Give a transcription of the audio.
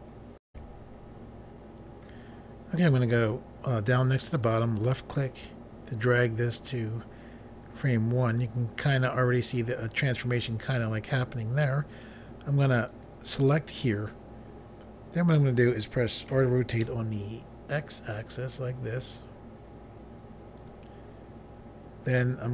Okay, I'm going to go down next to the bottom, left click to drag this to frame 1. You can kind of already see the transformation kind of like happening there. I'm going to select here. Then what I'm going to do is press R to rotate on the X axis like this. Then I'm